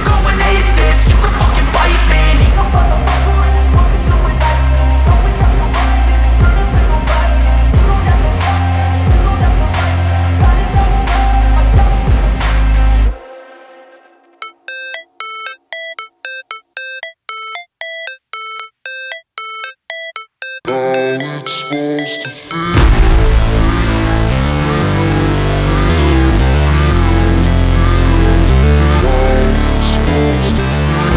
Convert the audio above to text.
Go and hate this, you can fucking bite me. Supposed to feel.